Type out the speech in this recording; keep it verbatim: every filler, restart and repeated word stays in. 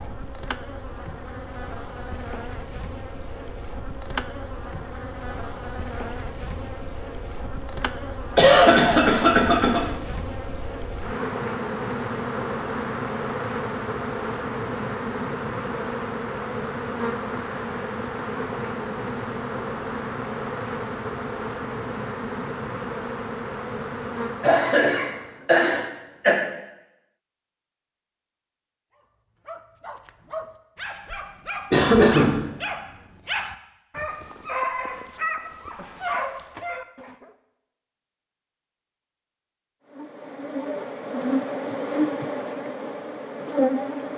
(no speech)